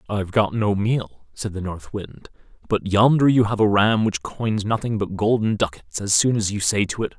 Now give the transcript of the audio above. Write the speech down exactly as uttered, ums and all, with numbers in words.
"I've got no meal," said the North Wind, "but yonder you have a ram which coins nothing but golden ducats as soon as you say to it,